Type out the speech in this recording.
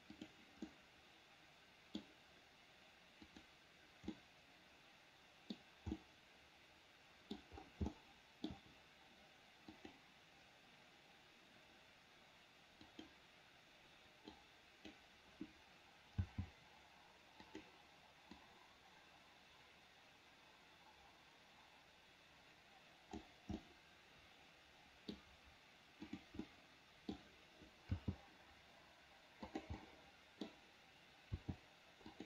(no speech)